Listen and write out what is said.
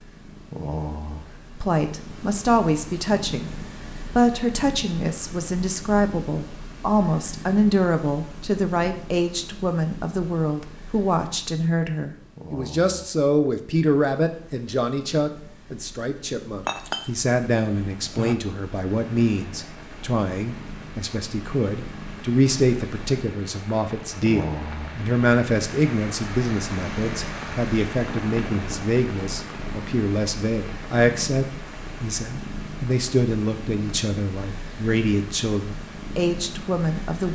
Plight must always be touching, but her touchingness was indescribable, almost unendurable to the ripe aged woman of the world who watched and heard her. It was just so with Peter Rabbit and Johnny Chuck and Striped Chipmunk. He sat down and explained to her by what means, trying, as best he could, to restate the particulars of Moffat's deal, and her manifest ignorance of business methods had the effect of making his vagueness appear less vague. "I accept," he said, and they stood and looked at each other like radiant children. Aged woman of the